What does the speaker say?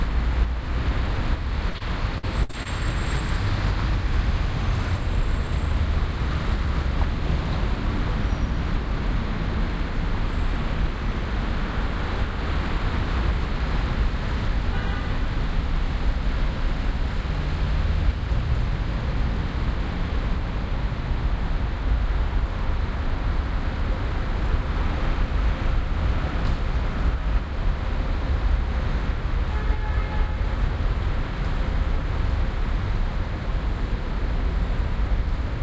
(no speech)